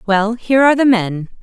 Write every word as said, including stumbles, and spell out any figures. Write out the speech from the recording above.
Well, here are the men.